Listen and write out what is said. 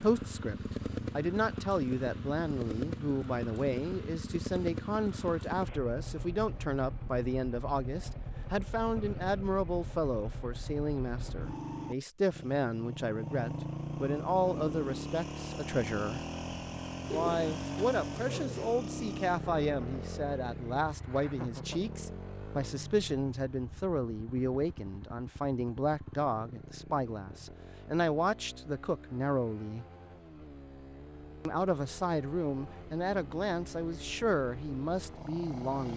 Postscript. I did not tell you that Blanley, who, by the way, is to send a consort after us if we don't turn up by the end of August, had found an admirable fellow for sailing master. A stiff man, which I regret, but in all other respects a treasurer. "Why, what a precious old sea calf I am," he said at last, wiping his cheeks. My suspicions had been thoroughly reawakened on finding Black Dog at the spyglass, and I watched the cook narrowly. Out of a side room, and at a glance I was sure he must be Long